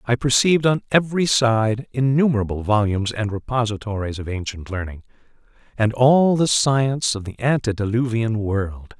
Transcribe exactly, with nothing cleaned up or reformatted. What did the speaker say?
I perceived on every side innumerable volumes and repositories of ancient learning, and all the science of the antediluvian world.